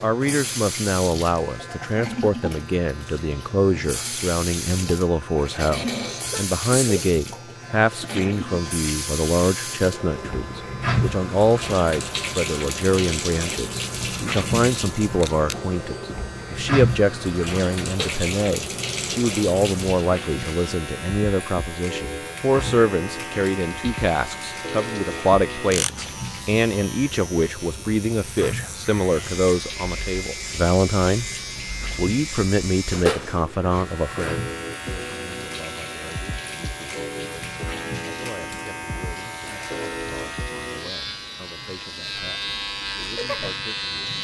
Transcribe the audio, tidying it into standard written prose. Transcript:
Our readers must now allow us to transport them again to the enclosure surrounding M. de Villefort's house, and behind the gate, half screened from view by the large chestnut trees, which on all sides spread their luxuriant branches, we shall find some people of our acquaintance. If she objects to your marrying M. de Penay, she would be all the more likely to listen to any other proposition. 4 servants carried in 2 casks covered with aquatic plants, and in each of which was breathing a fish similar to those on the table. Valentine, will you permit me to make a confidant of a friend?